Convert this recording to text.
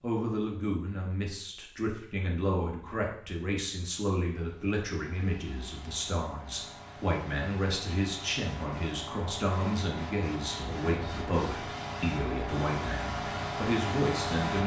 Over the lagoon a mist, drifting and lowered, crept, erasing slowly the glittering images of the stars. White Man rested his chin on his crossed arms and gazed away from the boat, eagerly at the White Man. But his voice and demeanor